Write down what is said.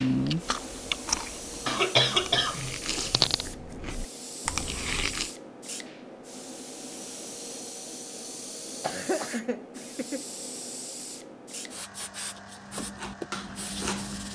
(no speech)